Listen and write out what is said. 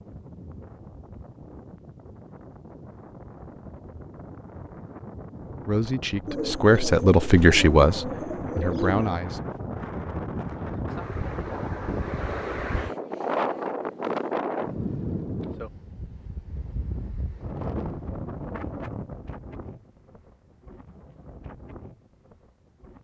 Rosy-cheeked, square-set little figure she was, and her brown eyes.